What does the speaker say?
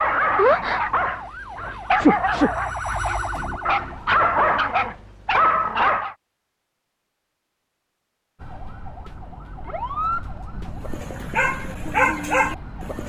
(no speech)